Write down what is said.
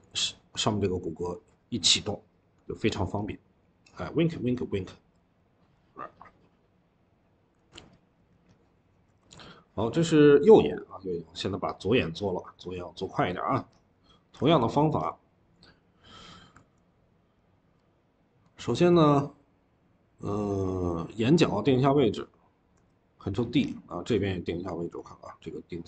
上面这个谷歌一启动就非常方便。Wink wink wink。好，这是右眼啊，右眼。现在把左眼做了，左眼要做快一点啊。同样的方法，首先呢，眼角定一下位置 ，Ctrl D 啊，这边也定一下位置，我看看啊，这个定